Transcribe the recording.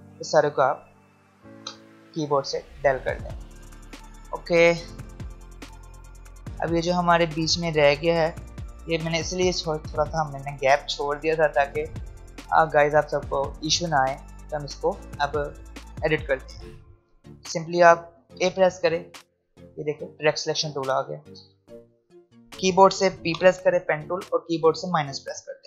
इस सारे को आप कीबोर्ड से डेल कर दें। ओके, अब ये जो हमारे बीच में रह गया है, ये मैंने इसलिए थोड़ा था, मैंने गैप छोड़ दिया था ताकि गाइस आप सबको इशू ना आए। तो हम इसको अब एडिट करते हैं। सिंपली आप ए प्रेस करें, ये देखिए ट्रैक सिलेक्शन टूल आ गया। कीबोर्ड से पी प्रेस करें पेन टूल, और कीबोर्ड से माइनस प्रेस कर दें।